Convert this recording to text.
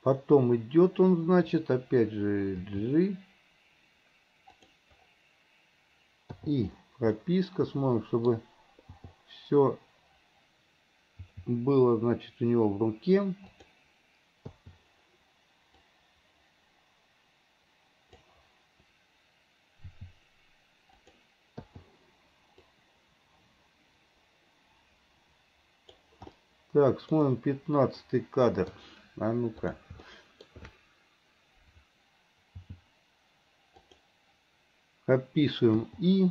Потом идет он, значит, опять же G. И прописка. Смотрим, чтобы все было, значит, у него в руке. Так, смотрим 15-й кадр. А ну-ка. Описываем И.